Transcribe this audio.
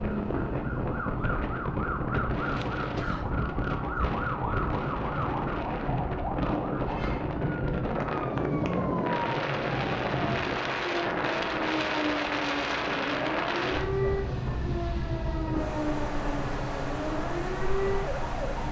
(no speech)